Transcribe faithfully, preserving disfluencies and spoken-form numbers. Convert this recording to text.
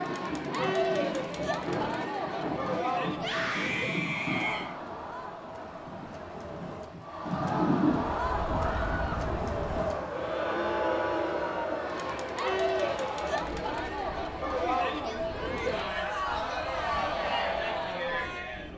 (no speech)